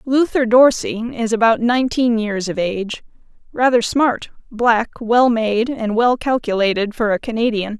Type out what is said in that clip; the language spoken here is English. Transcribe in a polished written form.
Luther Dorsey is about 19 years of age. Rather smart, black, well-made, and well-calculated for a Canadian.